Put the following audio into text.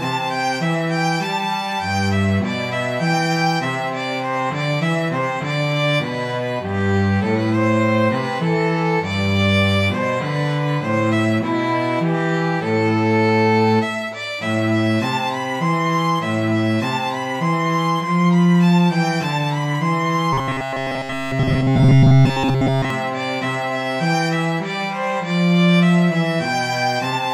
(no speech)